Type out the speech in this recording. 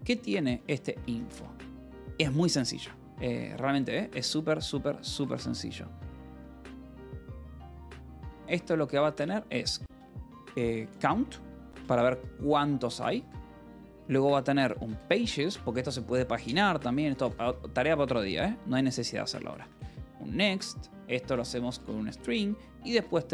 ¿Qué tiene este info? Es muy sencillo. Realmente es súper sencillo. Esto lo que va a tener es count, para ver cuántos hay. Luego va a tener un pages, porque esto se puede paginar también. Esto tarea para otro día, no hay necesidad de hacerlo ahora. Un next, esto lo hacemos con un string. Y después